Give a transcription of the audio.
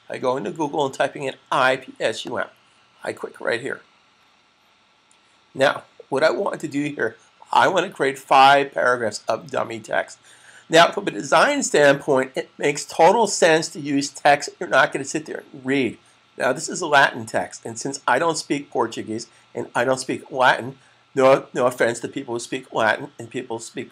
by going to Google and typing in IPSUM. I click right here. Now, what I want to do here, I want to create 5 paragraphs of dummy text. Now, from a design standpoint, it makes total sense to use text you're not going to sit there and read. Now, this is a Latin text, and since I don't speak Portuguese and I don't speak Latin, no offense to people who speak Latin and people who speak